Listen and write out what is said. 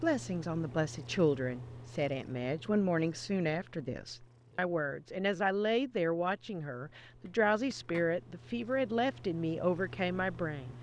"Blessings on the blessed children," said Aunt Madge one morning soon after this. My words, and as I lay there watching her, the drowsy spirit the fever had left in me overcame my brain.